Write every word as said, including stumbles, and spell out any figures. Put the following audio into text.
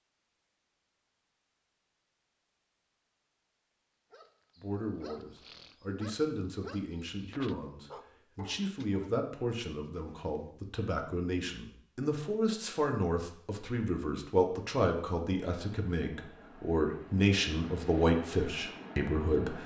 Border wars are descendants of the ancient Hurons, and chiefly of that portion of them called the Tobacco Nation. In the forests far north of Three Rivers dwelt the tribe called the Atticamegues, or Nation of the White Fish, neighborhood